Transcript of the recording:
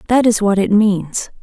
That is what it means.